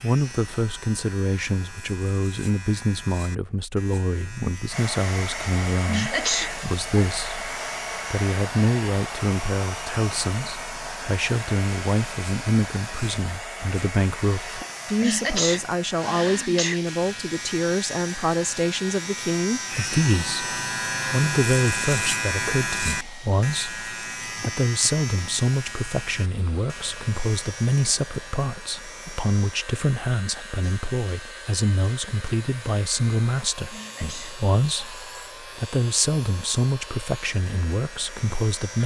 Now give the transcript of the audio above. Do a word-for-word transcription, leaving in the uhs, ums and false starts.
One of the first considerations which arose in the business mind of Mister Lorry when business hours came around was this, that he had no right to imperil Tellson's by sheltering the wife of an immigrant prisoner under the bank roof. Do you suppose I shall always be amenable to the tears and protestations of the king? Of these, one of the very first that occurred to me was that there is seldom so much perfection in works composed of many separate parts, upon which different hands have been employed, as in those completed by a single master, was that there is seldom so much perfection in works composed of many